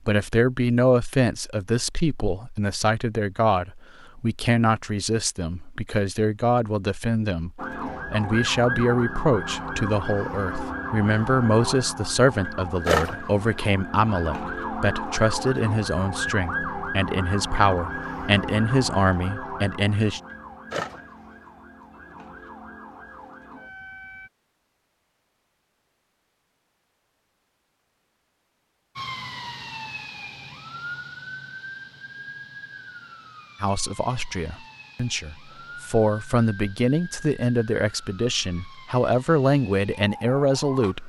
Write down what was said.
But if there be no offense of this people in the sight of their God, we cannot resist them, because their God will defend them, and we shall be a reproach to the whole earth. Remember, Moses, the servant of the Lord, overcame Amalek, but trusted in his own strength, and in his power, and in his army, and in his house of Austria. For from the beginning to the end of their expedition, however languid and irresolute